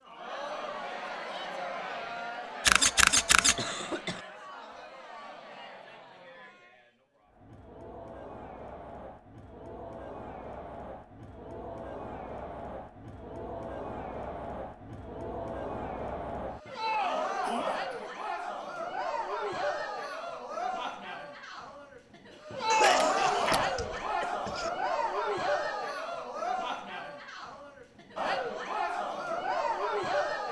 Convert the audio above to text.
(no speech)